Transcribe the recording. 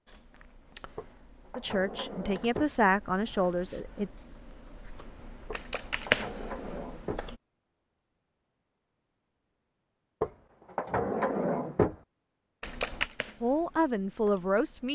the church and taking up the sack on his shoulders, whole oven full of roast meat